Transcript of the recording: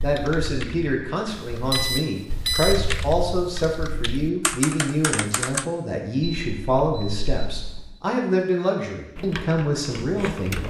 That verse in Peter constantly haunts me. Christ also suffered for you, leaving you an example that ye should follow his steps. I have lived in luxury and come with some real thinking.